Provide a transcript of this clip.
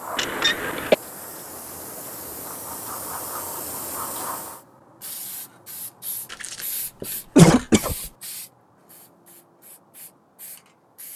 (no speech)